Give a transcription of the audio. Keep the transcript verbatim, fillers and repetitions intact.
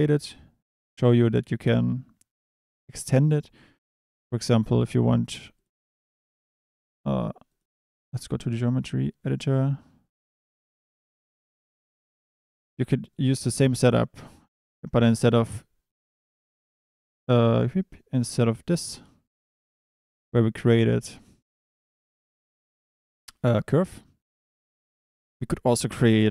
it, show you that you can extend it. For example, if you want, uh, let's go to the geometry editor. You could use the same setup, but instead of uh, instead of this, where we created a curve, we could also create